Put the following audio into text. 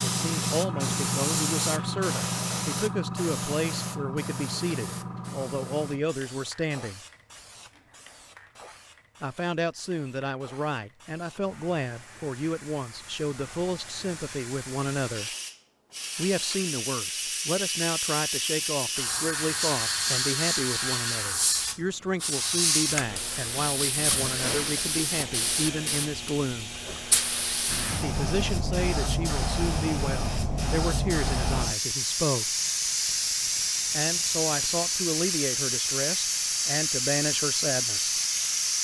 It seemed almost as though he was our servant. He took us to a place where we could be seated, although all the others were standing. I found out soon that I was right, and I felt glad, for you at once showed the fullest sympathy with one another. We have seen the worst. Let us now try to shake off these grisly thoughts and be happy with one another. Your strength will soon be back, and while we have one another, we can be happy, even in this gloom. The physicians say that she will soon be well. There were tears in his eyes as he spoke. And so I sought to alleviate her distress and to banish her sadness.